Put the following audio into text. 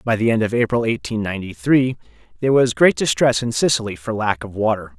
By the end of April 1893, there was great distress in Sicily for lack of water.